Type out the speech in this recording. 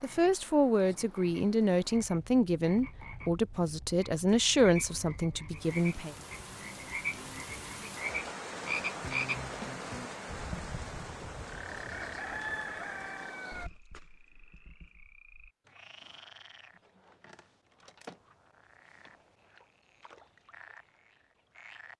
The first 4 words agree in denoting something given or deposited as an assurance of something to be given paid.